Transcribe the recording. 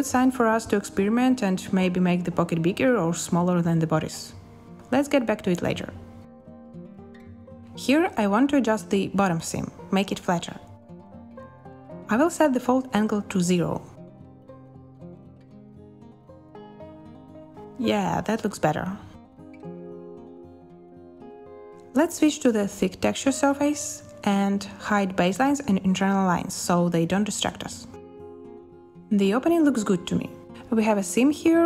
It's time for us to experiment and maybe make the pocket bigger or smaller than the bodice. Let's get back to it later. Here I want to adjust the bottom seam, make it flatter. I will set the fold angle to 0. Yeah, that looks better. Let's switch to the thick texture surface and hide baselines and internal lines so they don't distract us. The opening looks good to me. We have a seam here